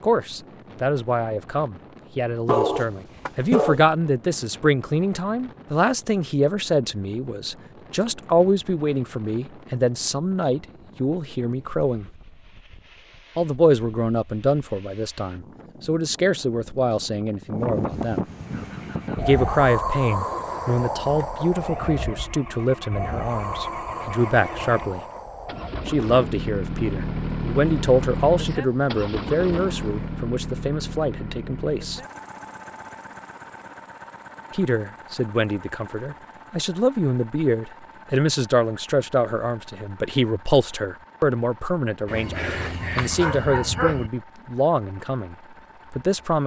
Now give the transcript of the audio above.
Of course, that is why I have come, he added a little sternly. Have you forgotten that this is spring cleaning time? The last thing he ever said to me was, just always be waiting for me, and then some night you will hear me crowing. All the boys were grown up and done for by this time, so it is scarcely worthwhile saying anything more about them. He gave a cry of pain, and when the tall, beautiful creature stooped to lift him in her arms, he drew back sharply. She loved to hear of Peter, and Wendy told her all she could remember in the very nursery from which the famous flight had taken place. Peter, said Wendy the comforter, I should love you in the beard. And Mrs. Darling stretched out her arms to him, but he repulsed her, for a more permanent arrangement, and it seemed to her that spring would be long in coming. But this promise